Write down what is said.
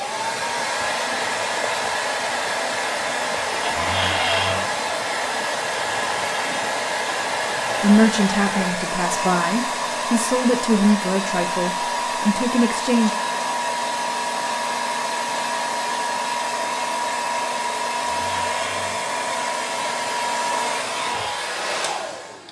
A merchant happening to pass by, he sold it to him for a trifle, and took in exchange